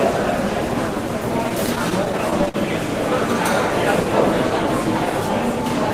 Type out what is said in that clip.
(no speech)